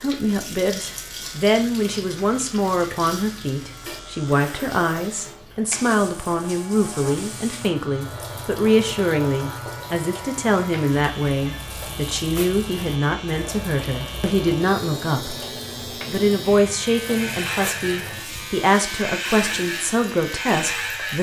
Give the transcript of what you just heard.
Help me up, Bibbs. Then, when she was once more upon her feet, she wiped her eyes and smiled upon him ruefully and faintly, but reassuringly, as if to tell him in that way that she knew he had not meant to hurt her. But he did not look up, but in a voice shaken and husky, he asked her a question so grotesque